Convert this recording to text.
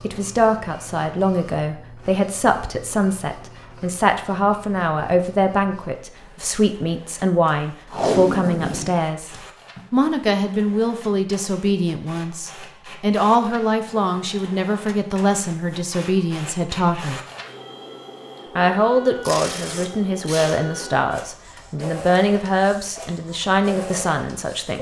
It was dark outside long ago. They had supped at sunset and sat for half an hour over their banquet of sweetmeats and wine before coming upstairs. Monica had been willfully disobedient once, and all her life long she would never forget the lesson her disobedience had taught her. I hold that God has written his will in the stars, and in the burning of herbs, and in the shining of the sun, and such things.